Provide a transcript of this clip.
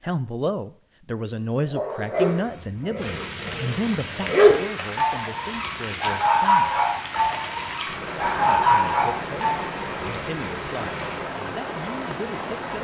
Down below, there was a noise of cracking nuts and nibbling, and then the fat squirrel voice and the thin squirrel voice sang. Timmy replied, "Is that you, little